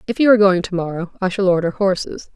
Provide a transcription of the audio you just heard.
If you are going tomorrow, I shall order horses.